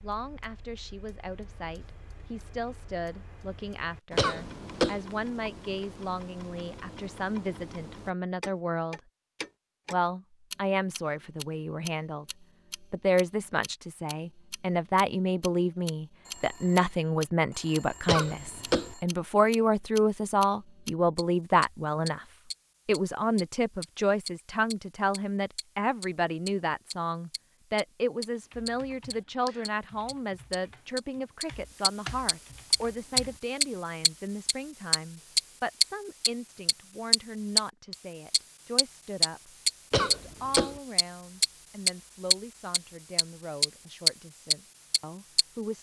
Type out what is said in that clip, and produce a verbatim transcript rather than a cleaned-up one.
Long after she was out of sight, he still stood, looking after her, as one might gaze longingly after some visitant from another world. Well, I am sorry for the way you were handled, but there is this much to say, and of that you may believe me, that nothing was meant to you but kindness. And before you are through with us all, you will believe that well enough. It was on the tip of Joyce's tongue to tell him that everybody knew that song, that it was as familiar to the children at home as the chirping of crickets on the hearth, or the sight of dandelions in the springtime. But some instinct warned her not to say it. Joyce stood up, looked all around, and then slowly sauntered down the road a short distance. Who was